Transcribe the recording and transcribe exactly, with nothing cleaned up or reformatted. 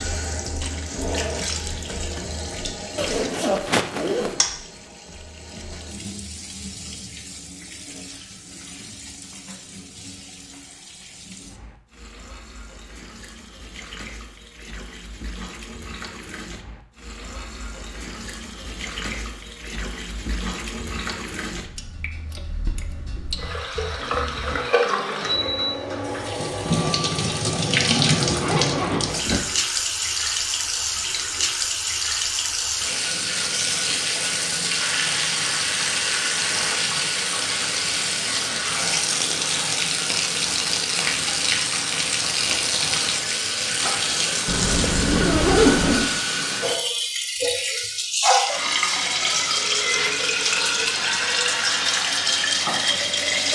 (no speech)